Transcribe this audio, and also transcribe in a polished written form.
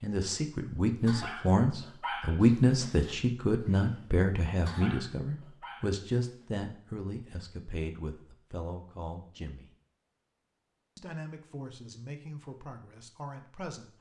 And the secret weakness of Florence, a weakness that she could not bear to have me discover, was just that early escapade with a fellow called Jimmy. Dynamic forces making for progress are at present